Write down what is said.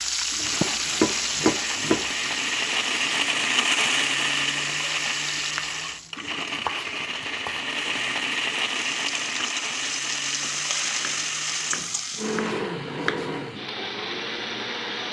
(no speech)